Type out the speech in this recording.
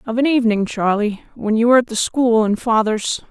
Of an evening, Charlie, when you were at the school and Father's